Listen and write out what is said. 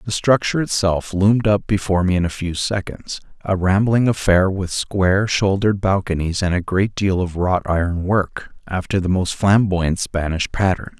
The structure itself loomed up before me in a few seconds, a rambling affair with square, shouldered balconies and a great deal of wrought iron work, after the most flamboyant Spanish pattern.